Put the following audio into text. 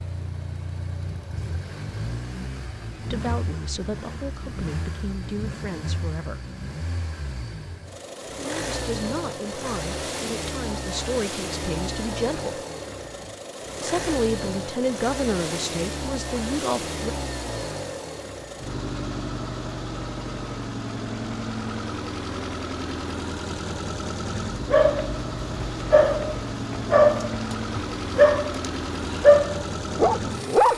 devoutly so that the whole company became dear friends forever. This does not imply that at times the story takes pains to be gentle. Secondly, the lieutenant governor of the state was the Rudolph...